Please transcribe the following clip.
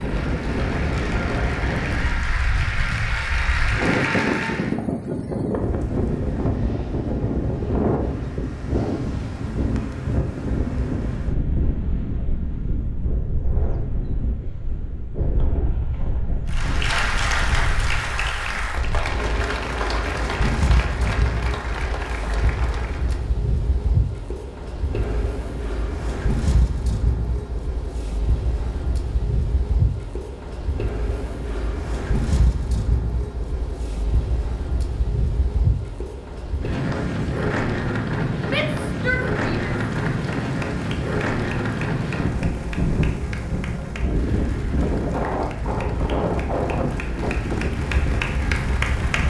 (no speech)